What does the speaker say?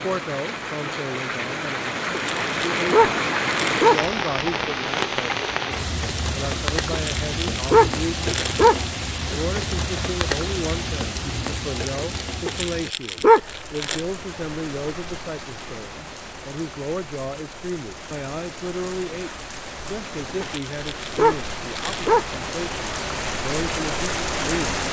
Fourth out from Sterling Brown. Long body for that, but well covered by a heavy off-the-breeze defense. Florida consisting of only one player keeps the footwell to Palacios, with gills resembling those of the cypress stone, and whose lower jaw is creamy. My eyes literally ache, just as if we had experienced the opposite sensation, going from a deep stream